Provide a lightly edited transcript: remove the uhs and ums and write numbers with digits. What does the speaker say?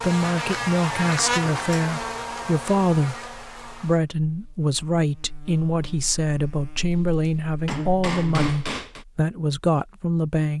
The Market Milcaster affair. Your father, Breton, was right in what he said about Chamberlain having all the money that was got from the bank.